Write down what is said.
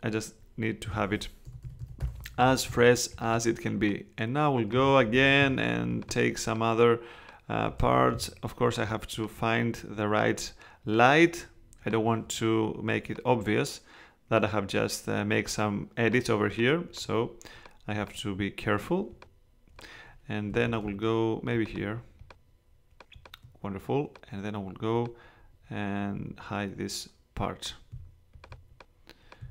I just need to have it as fresh as it can be. And now we'll go again and take some other parts. Of course, I have to find the right light. I don't want to make it obvious that I have just make some edits over here, so I have to be careful. And then I will go maybe here. Wonderful. And then I will go and hide this part.